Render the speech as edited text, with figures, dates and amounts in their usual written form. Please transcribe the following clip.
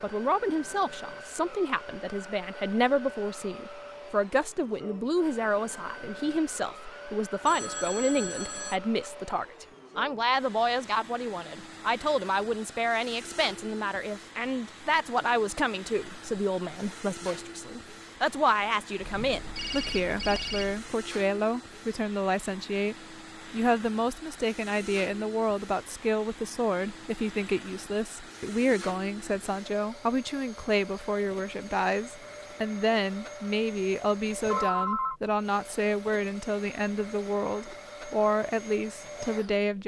But when Robin himself shot, something happened that his band had never before seen. For a gust of wind blew his arrow aside, and he himself, who was the finest bowman in England, had missed the target. I'm glad the boy has got what he wanted. I told him I wouldn't spare any expense in the matter if... And that's what I was coming to, said the old man, less boisterously. That's why I asked you to come in. Look here, Bachelor Portuello, returned the licentiate. You have the most mistaken idea in the world about skill with the sword, if you think it useless. We are going, said Sancho. I'll be chewing clay before your worship dies. And then, maybe, I'll be so dumb that I'll not say a word until the end of the world. Or, at least, till the day of judgment.